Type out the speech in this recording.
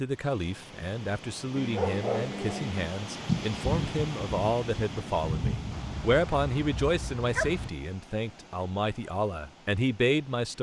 to the Caliph, and after saluting him and kissing hands, informed him of all that had befallen me. Whereupon he rejoiced in my safety and thanked Almighty Allah, and he bade my